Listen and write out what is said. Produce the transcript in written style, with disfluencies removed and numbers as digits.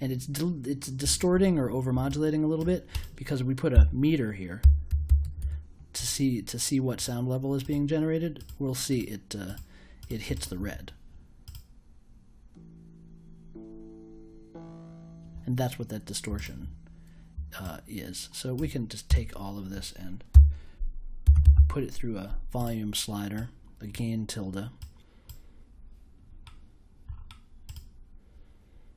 and it's distorting or overmodulating a little bit because we put a meter here to see what sound level is being generated. We'll see it hits the red, and that's what that distortion is. So we can just take all of this and put it through a volume slider, a gain tilde.